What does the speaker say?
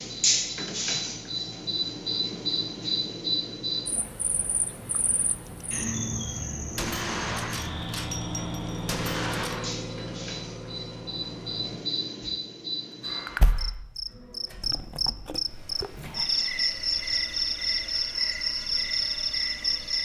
(no speech)